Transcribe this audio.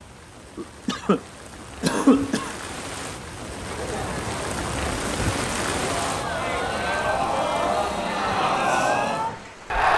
(no speech)